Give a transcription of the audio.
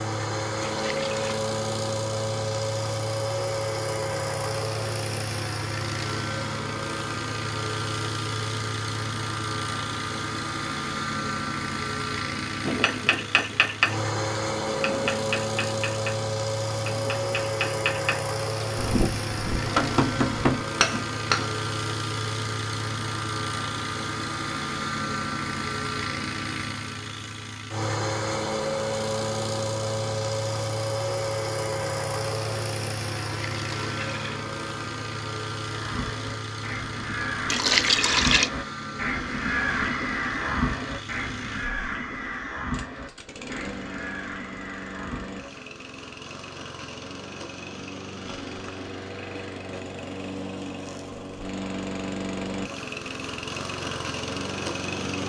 (no speech)